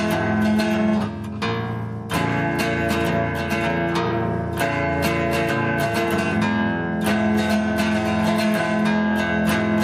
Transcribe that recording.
(no speech)